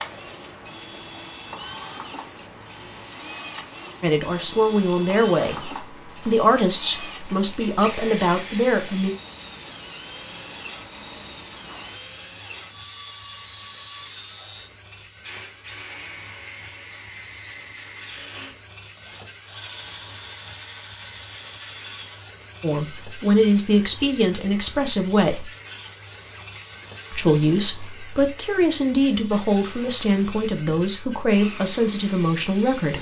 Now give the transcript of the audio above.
Are slowly on their way. The artists must be up and about there. When it is the expedient and expressive way. Actual use, but curious indeed to behold from the standpoint of those who crave a sensitive emotional record.